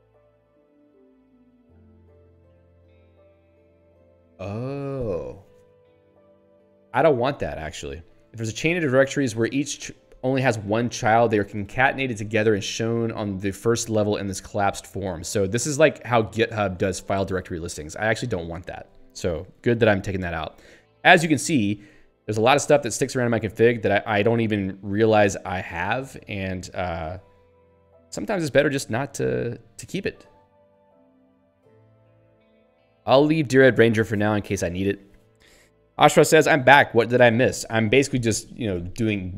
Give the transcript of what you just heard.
Oh. I don't want that, actually. If there's a chain of directories where each only has one child, they are concatenated together and shown on the first level in this collapsed form. So this is like how GitHub does file directory listings. I actually don't want that. So good that I'm taking that out. As you can see, there's a lot of stuff that sticks around in my config that I don't even realize I have. And sometimes it's better just not to keep it. I'll leave Deer Head Ranger for now in case I need it. Ashra says, I'm back. What did I miss? I'm basically just, doing